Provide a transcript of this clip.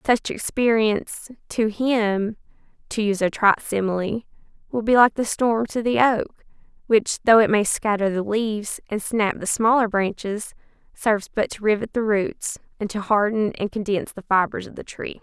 such experience to him, to use a trite simile, will be like the storm to the oak, which, though it may scatter the leaves and snap the smaller branches, serves but to rivet the roots and to harden and condense the fibers of the tree.